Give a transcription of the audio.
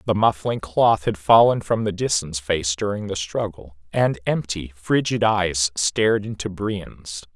The muffling cloth had fallen from the Disson's face during the struggle, and empty, frigid eyes stared into Brienne's.